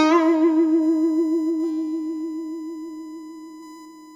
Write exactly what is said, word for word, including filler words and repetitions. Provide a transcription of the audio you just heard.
(no speech)